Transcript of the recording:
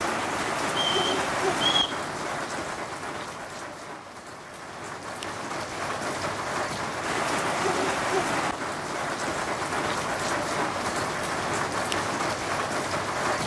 (no speech)